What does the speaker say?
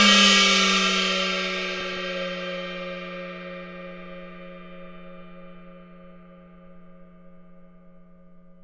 (no speech)